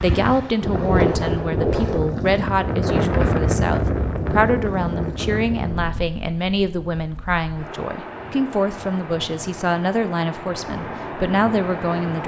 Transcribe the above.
They galloped into Warrenton, where the people, red-hot as usual for the South, crowded around them, cheering and laughing, and many of the women crying with joy. Looking forth from the bushes, he saw another line of horsemen, but now they were going in the